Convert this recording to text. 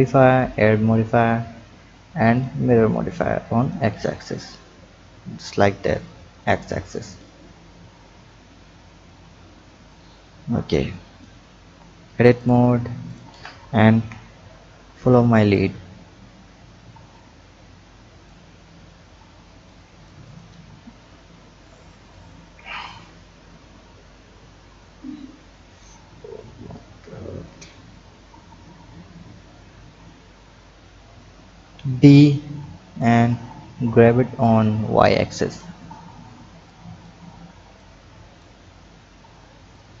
modifier, add modifier and mirror modifier on x-axis, just like that, x-axis. Okay, edit mode and follow my lead. B and grab it on y-axis.